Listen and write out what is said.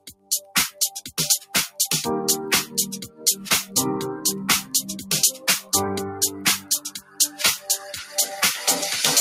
(no speech)